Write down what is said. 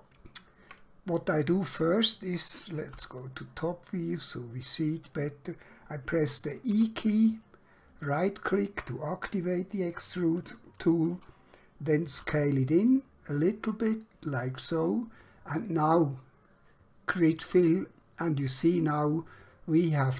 what I do first is, let's go to top view so we see it better. I press the E key, right click to activate the extrude tool, then scale it in a little bit like so, and now grid fill, and you see now we have